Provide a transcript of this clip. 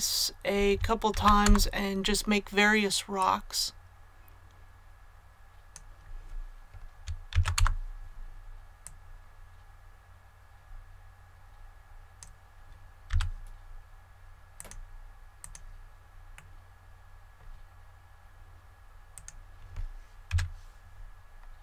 a couple times and just make various rocks.